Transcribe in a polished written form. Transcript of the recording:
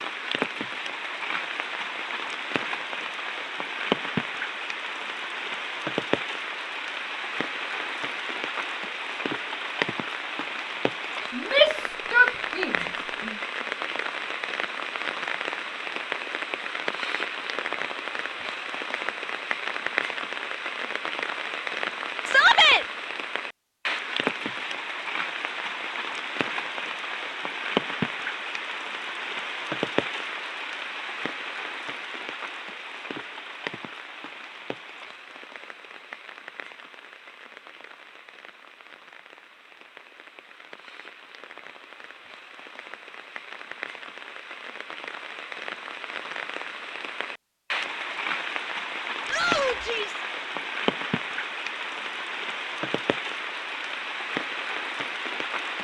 Jeez.